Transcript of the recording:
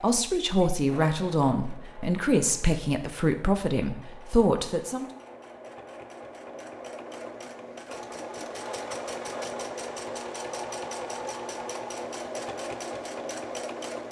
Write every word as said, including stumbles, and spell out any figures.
Ostrich Horsey rattled on, and Chris, pecking at the fruit proffered him, thought that some...